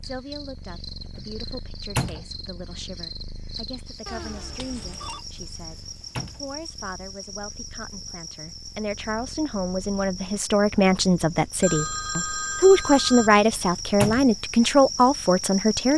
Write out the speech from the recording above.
Sylvia looked up at the beautiful pictured face with a little shiver. I guess that the governess dreamed it, she said. Flora's father was a wealthy cotton planter, and their Charleston home was in one of the historic mansions of that city. Who would question the right of South Carolina to control all forts on her territory?